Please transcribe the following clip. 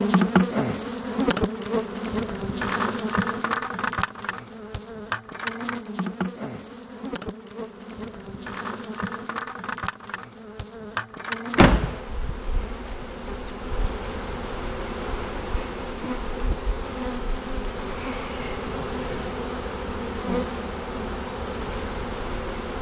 (no speech)